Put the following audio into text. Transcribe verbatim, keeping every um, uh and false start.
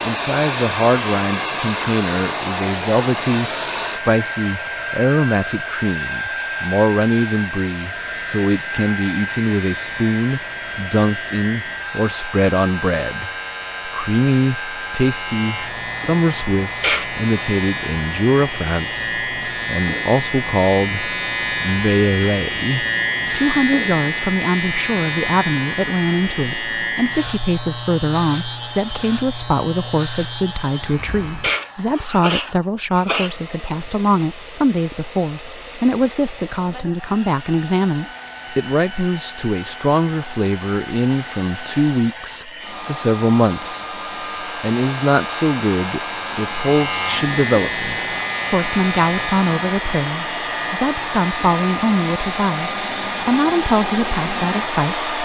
Inside the hard rind container is a velvety, spicy, aromatic cream, more runny than brie, so it can be eaten with a spoon, dunked in, or spread on bread. Creamy, tasty, summer Swiss, imitated in Jura, France, and also called Meillée. Two hundred yards from the embouchure of the avenue, it ran into it, and fifty paces further on, Zeb came to a spot where the horse had stood tied to a tree. Zeb saw that several shod horses had passed along it some days before, and it was this that caused him to come back and examine it. It ripens to a stronger flavor in from two weeks to several months, and is not so good if holes should develop in it. Horsemen galloped on over the prairie, Zeb stunned following only with his eyes, and not until he had passed out of sight